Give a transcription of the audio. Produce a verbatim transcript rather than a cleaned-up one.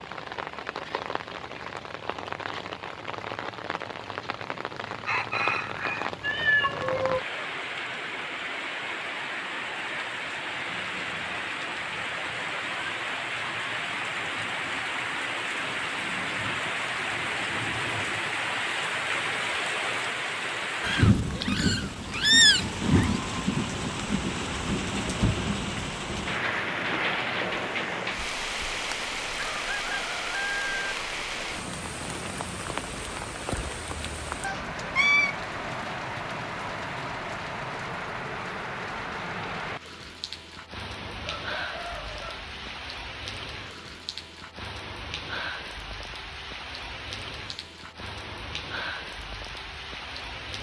(no speech)